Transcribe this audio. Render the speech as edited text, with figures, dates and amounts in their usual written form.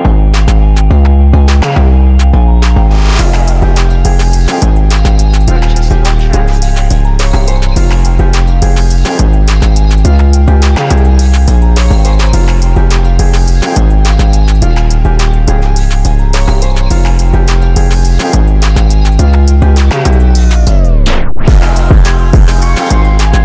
(no speech)